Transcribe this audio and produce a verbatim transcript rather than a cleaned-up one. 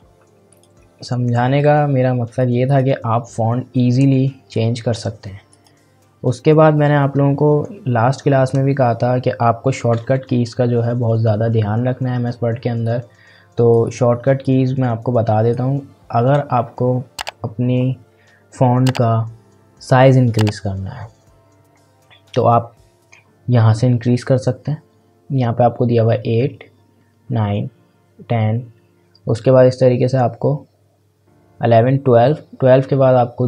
समझाने का मेरा मकसद ये था कि आप फ़ॉन्ट ईज़िली चेंज कर सकते हैं। उसके बाद मैंने आप लोगों को लास्ट क्लास में भी कहा था कि आपको शॉर्टकट कीज़ का जो है बहुत ज़्यादा ध्यान रखना है एम एस वर्ड के अंदर। तो शॉर्टकट कीज़ मैं आपको बता देता हूँ। अगर आपको अपनी फ़ॉन्ट का साइज़ इंक्रीज़ करना है तो आप यहाँ से इंक्रीज़ कर सकते हैं। यहाँ पे आपको दिया हुआ है एट, नाइन, टेन, उसके बाद इस तरीके से आपको अलेवन, ट्वेल्व, ट्वेल्व के बाद आपको